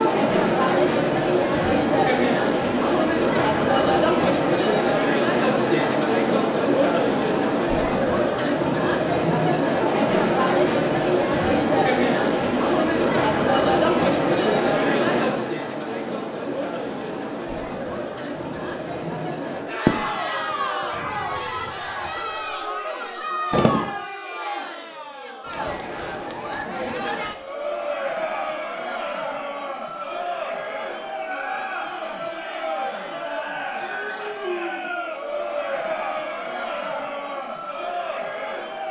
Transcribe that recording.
(no speech)